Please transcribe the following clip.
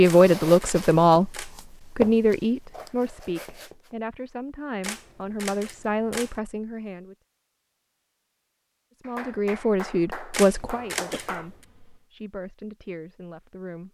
He avoided the looks of them all, could neither eat nor speak, and after some time, on her mother silently pressing her hand with a small degree of fortitude, was quite overcome. She burst into tears and left the room.